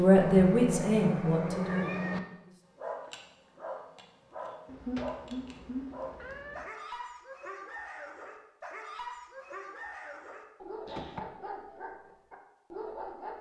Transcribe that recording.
We're at their wits' end what to do.